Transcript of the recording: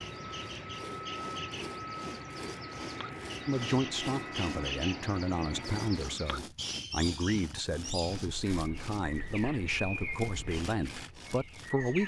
I'm a joint stock company and turn an honest pound or so. I'm grieved, said Paul, to seem unkind. The money shall of course be lent, but for a week